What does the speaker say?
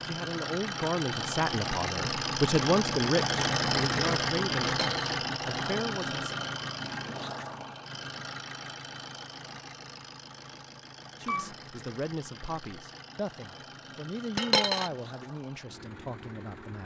She had an old garment of satin upon her, which had once been rich, and was now craven, and fair was its. Cheeks was the redness of poppies. Nothing, for neither you nor I will have any interest in talking about the matter.